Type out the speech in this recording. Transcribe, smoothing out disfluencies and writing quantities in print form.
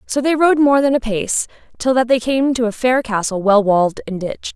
So they rode more than apace, till that they came to a fair castle well walled and ditched.